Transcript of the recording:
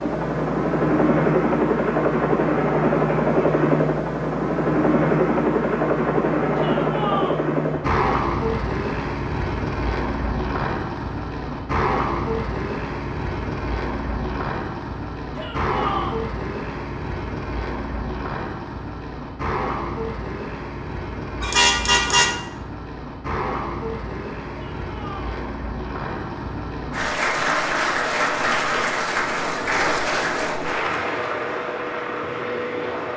(no speech)